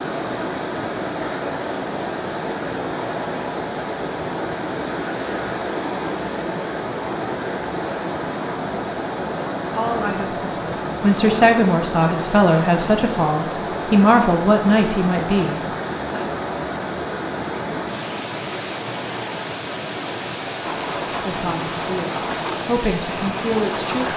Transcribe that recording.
All I have suffered. When Sir Sagramore saw his fellow have such a fall, he marvelled what knight he might be. The thought is clear. Hoping to conceal its true